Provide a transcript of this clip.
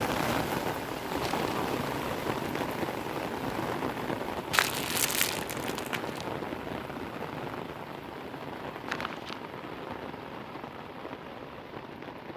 (no speech)